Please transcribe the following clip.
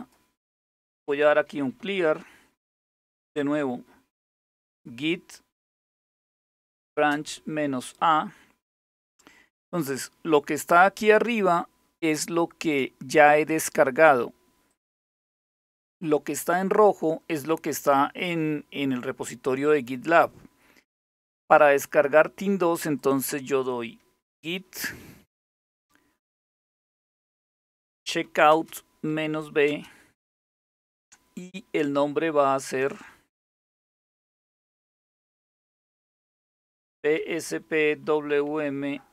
voy a dar aquí un clear, de nuevo git branch -a. Entonces lo que está aquí arriba es lo que ya he descargado. Lo que está en rojo es lo que está en el repositorio de GitLab. Para descargar Team2, entonces yo doy git checkout -b y el nombre va a ser pspwm